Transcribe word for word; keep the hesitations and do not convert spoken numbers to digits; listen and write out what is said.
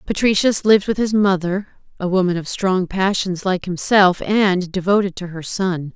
Patricius lived with his mother, a woman of strong passions like himself and devoted to her son.